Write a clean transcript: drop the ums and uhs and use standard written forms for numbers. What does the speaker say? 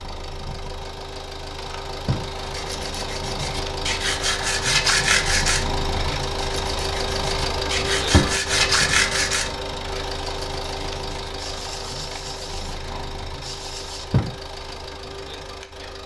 (no speech)